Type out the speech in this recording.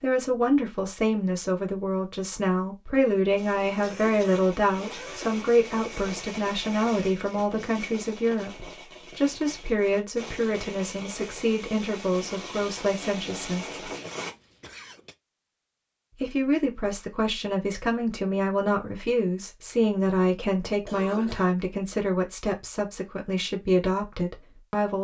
There is a wonderful sameness over the world just now, preluding, I have very little doubt, some great outburst of nationality from all the countries of Europe, just as periods of Puritanism succeed intervals of gross licentiousness. If you really press the question of his coming to me, I will not refuse, seeing that I can take my own time to consider what steps subsequently should be adopted.